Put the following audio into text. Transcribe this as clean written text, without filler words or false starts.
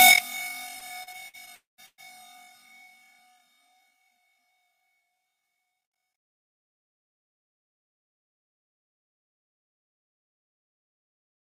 (no speech)